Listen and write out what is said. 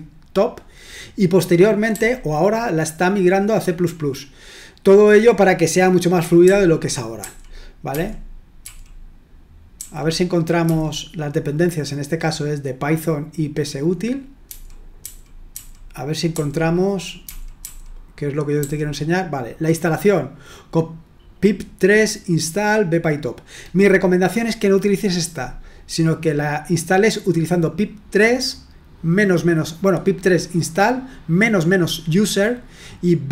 top, y posteriormente o ahora la está migrando a C++. Todo ello para que sea mucho más fluida de lo que es ahora, ¿vale? A ver si encontramos las dependencias, en este caso es de Python y psutil. A ver si encontramos, qué es lo que yo te quiero enseñar. Vale, la instalación, pip3 install bpytop. Mi recomendación es que no utilices esta, sino que la instales utilizando pip3 pip3 install --user y